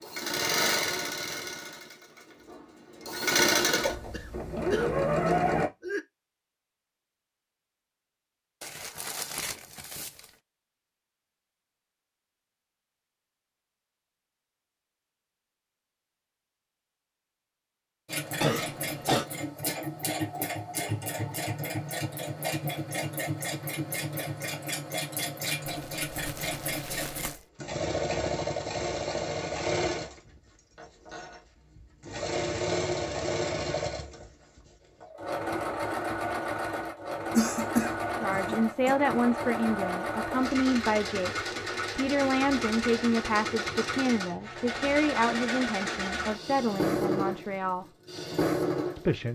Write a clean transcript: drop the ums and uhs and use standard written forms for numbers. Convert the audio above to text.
And sailed at once for England, accompanied by Jake, Peter Lambton taking a passage to Canada to carry out his intention of settling in Montreal. Suspicion